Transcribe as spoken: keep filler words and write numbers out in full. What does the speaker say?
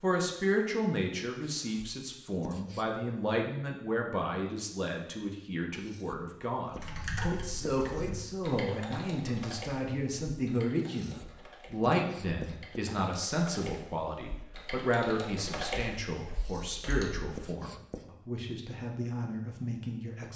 For a spiritual nature receives its form by the enlightenment whereby it is led to adhere to the Word of God. Quite so, quite so, and I intend to start here something original. Light, then, is not a sensible quality, but rather a substantial or spiritual form. Wishes to have the honor of making your